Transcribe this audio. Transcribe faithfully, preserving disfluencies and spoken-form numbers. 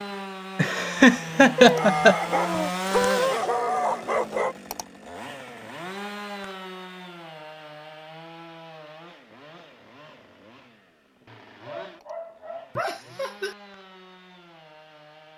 (no speech)